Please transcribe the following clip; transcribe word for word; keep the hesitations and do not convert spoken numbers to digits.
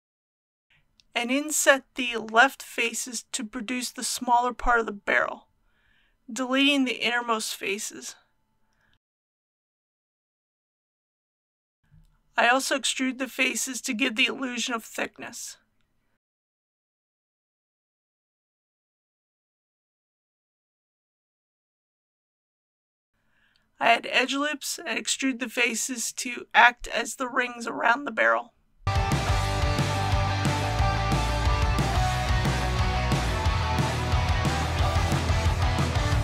and inset the left faces to produce the smaller part of the barrel, deleting the innermost faces. I also extrude the faces to give the illusion of thickness. I add edge loops and extrude the faces to act as the rings around the barrel.